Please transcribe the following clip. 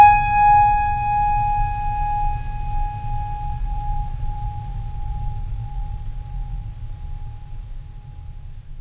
(no speech)